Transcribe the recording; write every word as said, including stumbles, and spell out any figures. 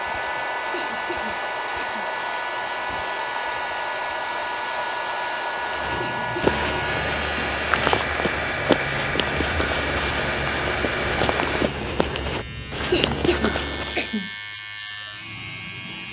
(no speech)